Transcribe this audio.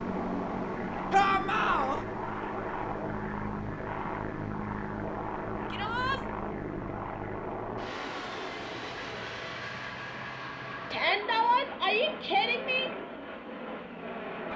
Come on! Get off! 10 dollars? Are you kidding me?